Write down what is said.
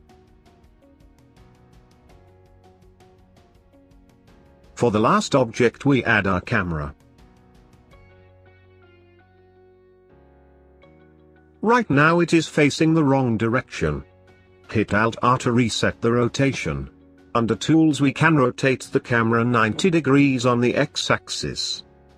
For the last object we add our camera. Right now it is facing the wrong direction. Hit Alt-R to reset the rotation. Under Tools we can rotate the camera 90 degrees on the X-axis.